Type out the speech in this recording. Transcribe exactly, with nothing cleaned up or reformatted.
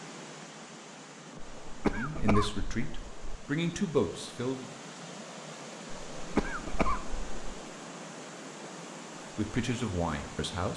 In this retreat, bringing two boats filled with pitchers of wine. His house